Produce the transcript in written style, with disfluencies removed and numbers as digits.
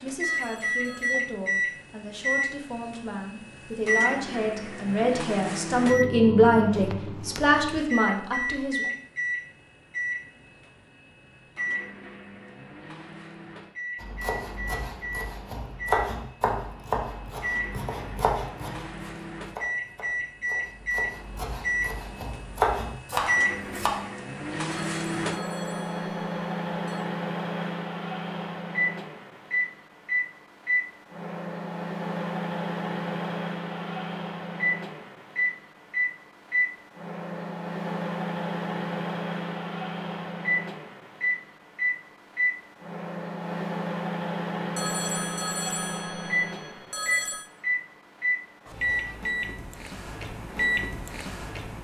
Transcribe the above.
Mrs. Hart flew to the door, and the short, deformed man, with a large head and red hair, stumbled in blindly, splashed with mud up to his waist.